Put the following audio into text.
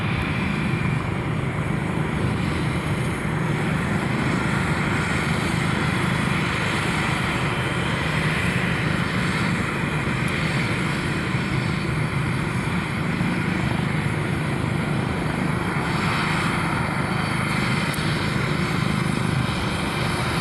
(no speech)